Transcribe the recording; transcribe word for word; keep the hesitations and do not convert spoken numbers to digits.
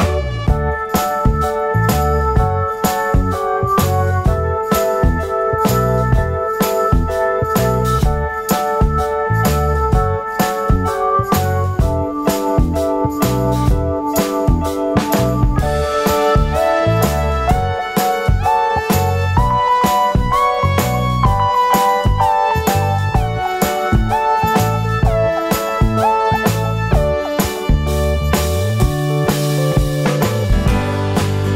(no speech)